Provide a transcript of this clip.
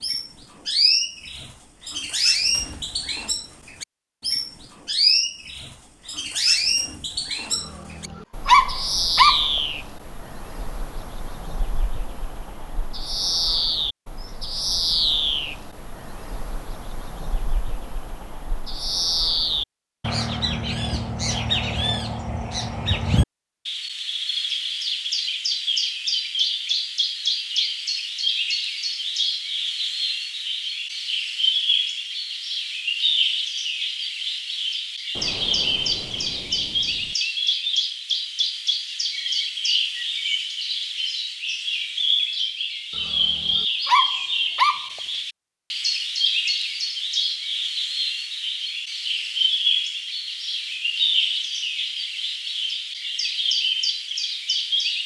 (no speech)